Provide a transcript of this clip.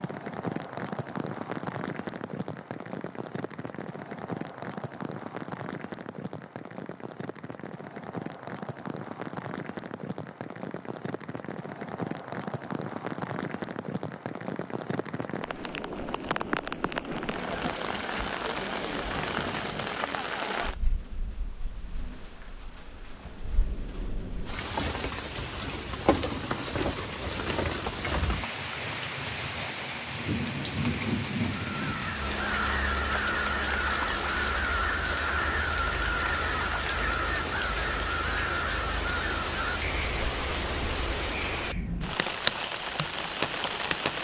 (no speech)